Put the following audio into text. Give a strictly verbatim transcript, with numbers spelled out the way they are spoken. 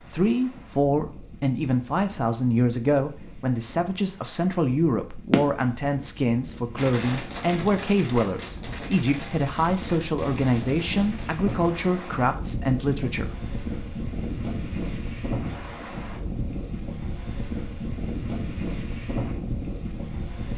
Three, four, and even five thousand years ago, when the savages of Central Europe wore untanned skins for clothing and were cave dwellers, Egypt had a high social organization, agriculture, crafts, and literature.